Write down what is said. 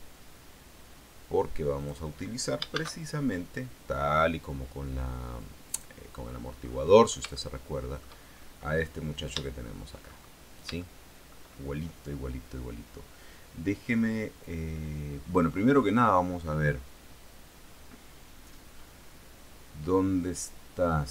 porque vamos a utilizar precisamente, tal y como con el amortiguador, si usted se recuerda, a este muchacho que tenemos acá, ¿sí? Igualito, igualito, igualito. Déjeme, bueno, primero que nada vamos a ver dónde está.